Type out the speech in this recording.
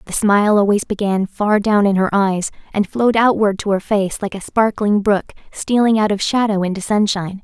The smile always began far down in her eyes and flowed outward to her face like a sparkling brook stealing out of shadow into sunshine.